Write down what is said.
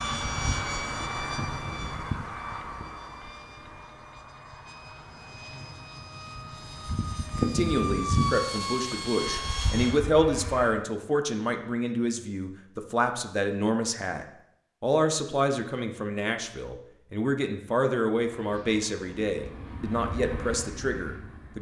Continually he crept from bush to bush, and he withheld his fire until fortune might bring into his view the flaps of that enormous hat. All our supplies are coming from Nashville, and we're getting farther away from our base every day. Did not yet press the trigger.